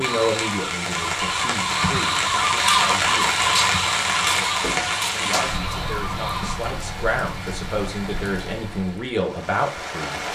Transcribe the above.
We know immediately that it continues to freeze. He argues that there is not the slightest ground for supposing that there is anything real about the tree.